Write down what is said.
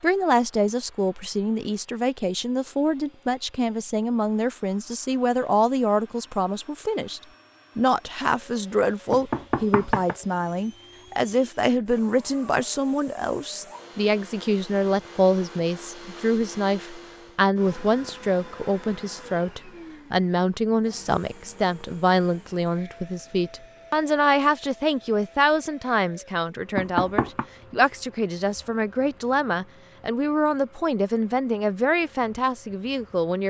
During the last days of school preceding the Easter vacation, the four did much canvassing among their friends to see whether all the articles promised were finished. "Not half as dreadful," he replied, smiling, "as if they had been written by someone else." The executioner let fall his mace, drew his knife, and with one stroke opened his throat, and mounting on his stomach, stamped violently on it with his feet. "Hans and I have to thank you 1,000 times, Count," returned Albert. "You extricated us from a great dilemma, and we were on the point of inventing a very fantastic vehicle when your